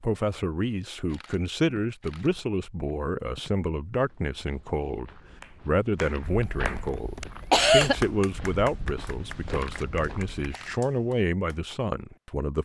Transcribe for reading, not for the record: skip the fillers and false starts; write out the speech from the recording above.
Professor Rees, who considers the bristleless boar a symbol of darkness and cold, rather than of winter and cold, thinks it was without bristles because the darkness is shorn away by the sun. One of the